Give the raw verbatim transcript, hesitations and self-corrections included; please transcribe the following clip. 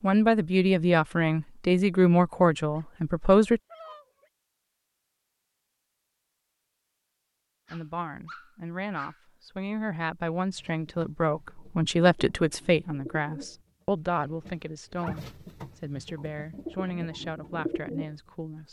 Won by the beauty of the offering, Daisy grew more cordial and proposed return in the barn, and ran off, swinging her hat by one string till it broke when she left it to its fate on the grass. "Old Dod will think it is stolen," said Mister Bear, joining in the shout of laughter at Nan's coolness.